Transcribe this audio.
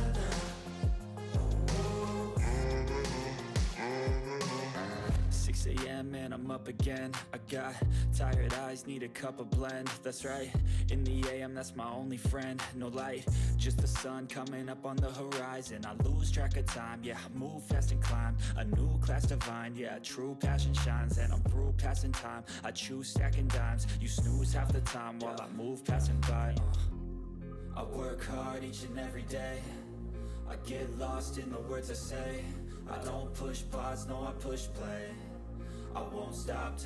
6 AM and I'm up again. I got tired eyes, need a cup of blend. That's right, in the AM, that's my only friend. No light, just the sun coming up on the horizon. I lose track of time, yeah, I move fast and climb a new class divine, yeah, true passion shines. And I'm through passing time, I choose stacking dimes. You snooze half the time while I move passing by. I work hard each and every day. I get lost in the words I say. I don't push pause, no, I push play. I won't stop